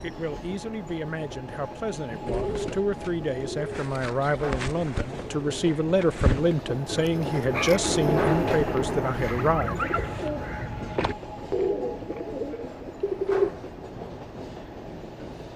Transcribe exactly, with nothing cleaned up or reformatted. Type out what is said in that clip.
It will easily be imagined how pleasant it was, two or three days after my arrival in London, to receive a letter from Linton saying he had just seen in the papers that I had arrived.